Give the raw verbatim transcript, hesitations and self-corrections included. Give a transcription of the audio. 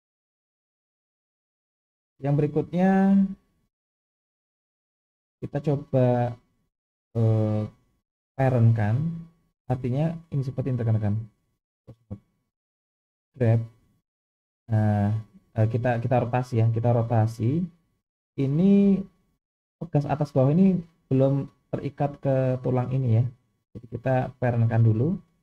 Yang berikutnya kita coba uh, parent kan, artinya ini seperti ini rekan-rekan, grab. Nah, uh, kita kita rotasi ya, kita rotasi. Ini gas atas bawah ini belum terikat ke tulang ini ya, jadi kita parent kan dulu.